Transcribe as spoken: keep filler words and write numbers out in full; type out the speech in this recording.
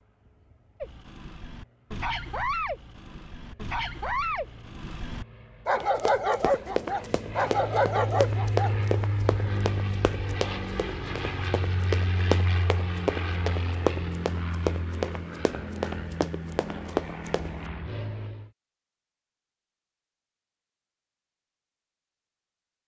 (no speech)